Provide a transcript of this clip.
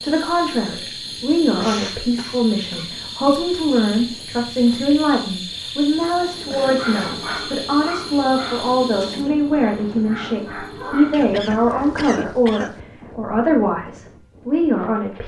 To the contrary, we are on a peaceful mission, hoping to learn, trusting to enlighten, with malice towards none, but honest love for all those who may wear the human shape, be they of our own color or otherwise. We are on a